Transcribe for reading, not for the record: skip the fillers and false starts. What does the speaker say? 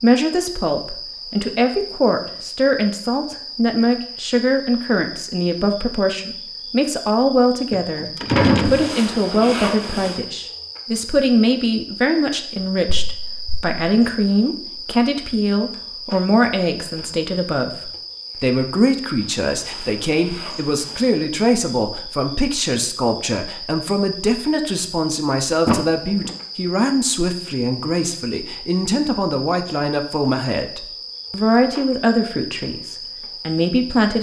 Measure this pulp, and to every quart stir in salt, nutmeg, sugar, and currants in the above proportion. Mix all well together and put it into a well-buttered pie dish. This pudding may be very much enriched by adding cream, candied peel, or more eggs than stated above. They were great creatures. They came, it was clearly traceable, from picture sculpture and from a definite response in myself to their beauty. He ran swiftly and gracefully, intent upon the white line of foam ahead. Variety with other fruit trees, and may be planted